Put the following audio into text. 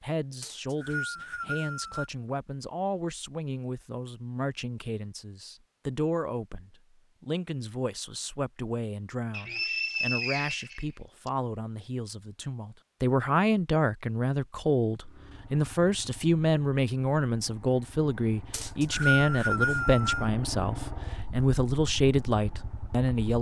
Heads, shoulders, hands clutching weapons, all were swinging with those marching cadences. The door opened. Lincoln's voice was swept away and drowned, and a rash of people followed on the heels of the tumult. They were high and dark and rather cold. In the first, a few men were making ornaments of gold filigree, each man at a little bench by himself, and with a little shaded light. Men in a yellow